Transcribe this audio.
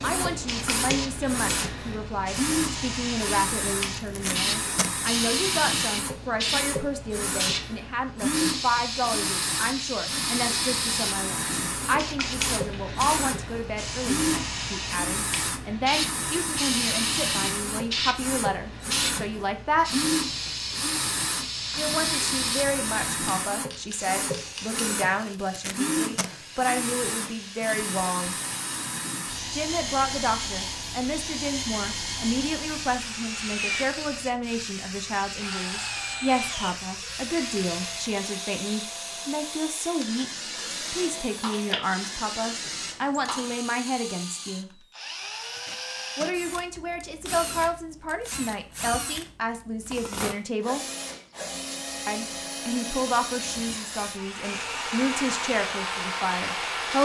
I want you to lend me some money, he replied, speaking in a rapidly determined manner. I know you got some, for I saw your purse the other day, and it hadn't less than $5 each, I'm sure, and that's just the sum I want. I think you children will all want to go to bed early tonight, he added. And then you can come here and sit by me while you copy your letter. So you like that? I wanted to very much, Papa, she said, looking down and blushing deeply, but I knew it would be very wrong. Jim had brought the doctor, and Mr. Dinsmore immediately requested him to make a careful examination of the child's injuries. Yes, Papa, a good deal, she answered faintly, and I feel so weak. Please take me in your arms, Papa. I want to lay my head against you. What are you going to wear to Isabel Carleton's party tonight, Elsie? Asked Lucy at the dinner table. And he pulled off her shoes and stockings and moved his chair close to the fire.